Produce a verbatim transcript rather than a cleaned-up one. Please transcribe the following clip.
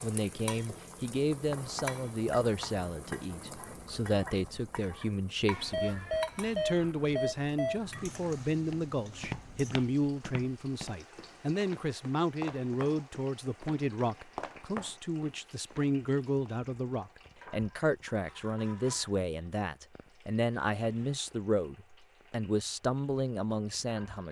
When they came, he gave them some of the other salad to eat, so that they took their human shapes again. Ned turned to wave his hand just before a bend in the gulch hid the mule train from sight, and then Chris mounted and rode towards the pointed rock, close to which the spring gurgled out of the rock. And cart tracks running this way and that, and then I had missed the road, and was stumbling among sand hummocks.